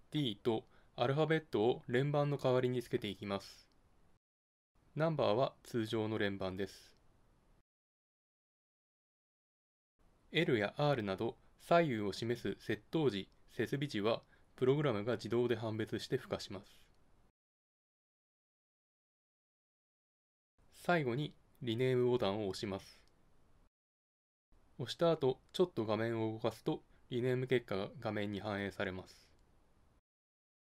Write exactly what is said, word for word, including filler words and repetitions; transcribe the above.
D とアルファベットを連番の代わりにつけていきます。ナンバーは通常の連番です。L や R など左右を示す接頭時、接尾時はプログラムが自動で判別して付加します。最後にリネームボタンを押します。押した後、ちょっと画面を動かすとリネーム結果が画面に反映されます。